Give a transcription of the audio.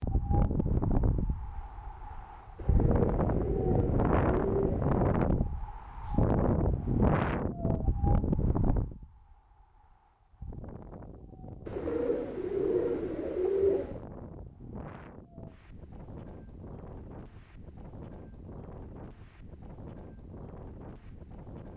(no speech)